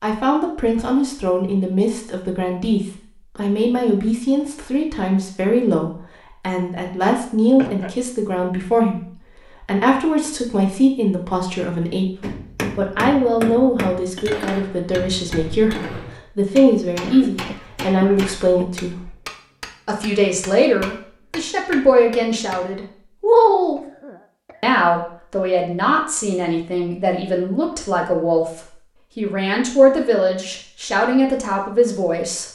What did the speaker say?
I found the prince on his throne in the midst of the grandees. I made my obeisance 3 times very low, and at last kneeled and kissed the ground before him, and afterwards took my seat in the posture of an ape. But I well know how this good head of the dervishes may cure her. The thing is very easy, and I will explain it to you. A few days later, the shepherd boy again shouted, "Wolf!" Now, though he had not seen anything that even looked like a wolf, he ran toward the village, shouting at the top of his voice,